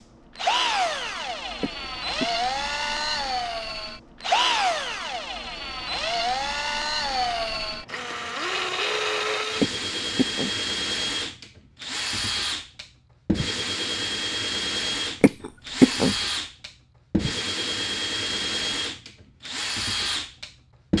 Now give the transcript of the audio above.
(no speech)